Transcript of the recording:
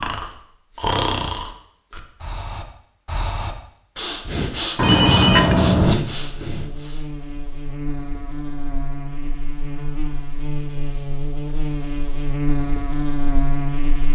(no speech)